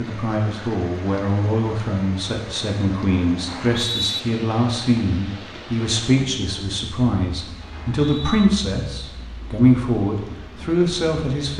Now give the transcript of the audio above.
The private hall where a royal throne sat the 7 queens, dressed as he had last seen them, he was speechless with surprise, until the princess, coming forward, threw herself at his feet.